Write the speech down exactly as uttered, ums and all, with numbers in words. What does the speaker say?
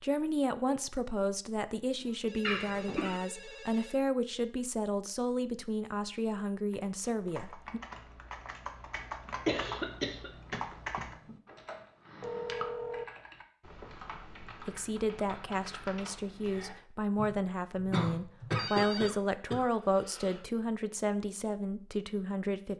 Germany at once proposed that the issue should be regarded as an affair which should be settled solely between Austria-Hungary and Serbia. Exceeded that cast for Mister Hughes by more than half a million, while his electoral vote stood two hundred seventy-seven to two hundred fifty.